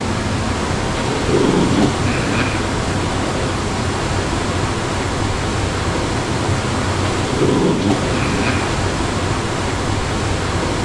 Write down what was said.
(no speech)